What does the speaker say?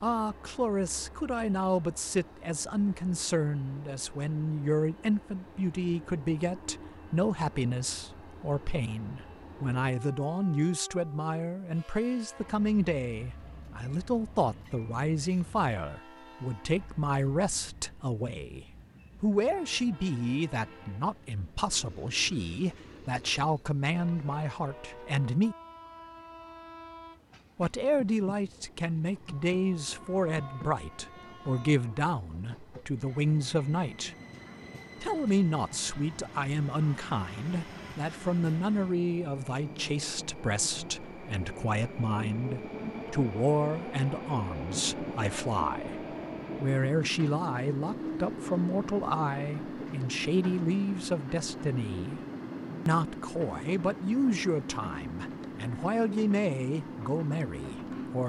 Ah, Chloris, could I now but sit as unconcerned as when your infant beauty could beget no happiness or pain. When I the dawn used to admire and praise the coming day, I little thought the rising fire would take my rest away. Whoe'er she be, that not impossible she, that shall command my heart and me. Whate'er delight can make day's forehead bright, or give down to the wings of night. Tell me not, sweet, I am unkind, that from the nunnery of thy chaste breast and quiet mind, to war and arms I fly. Where'er she lie, locked up from mortal eye, in shady leaves of destiny. Not coy, but use your time, and while ye may, go marry, or